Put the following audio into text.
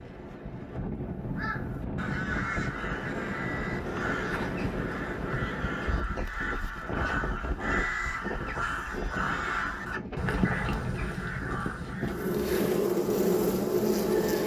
(no speech)